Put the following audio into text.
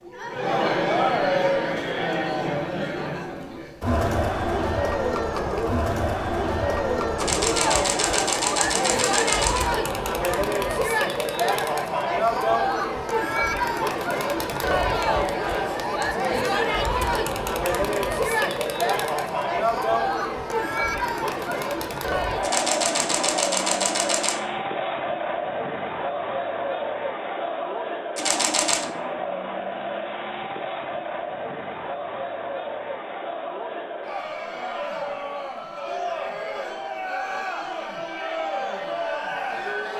(no speech)